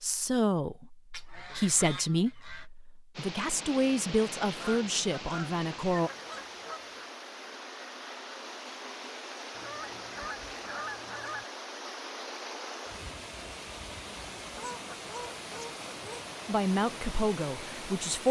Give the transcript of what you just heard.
"So," he said to me, "the castaways built a third ship on Vanikoro. By Mount Kapogo, which is